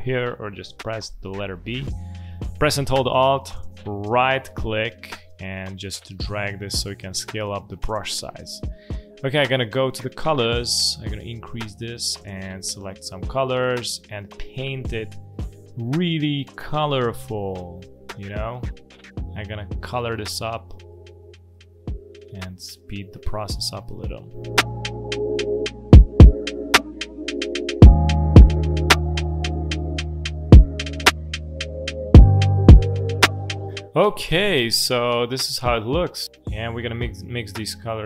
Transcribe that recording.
here, or just press the letter B. Press and hold Alt, right click, and just drag this so you can scale up the brush size. Okay, I'm gonna go to the colors. I'm gonna increase this and select some colors and paint it really colorful, you know? I'm gonna color this up and speed the process up a little. Okay, so this is how it looks, and we're gonna mix these colors.